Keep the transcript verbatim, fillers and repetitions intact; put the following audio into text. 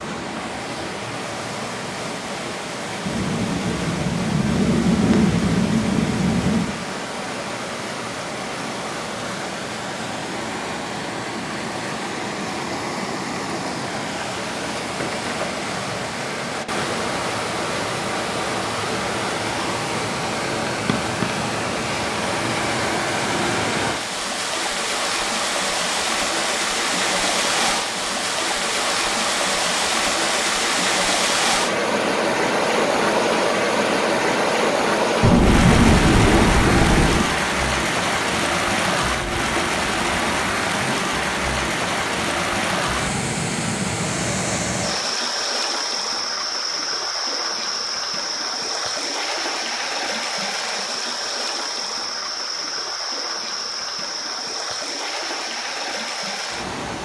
(no speech)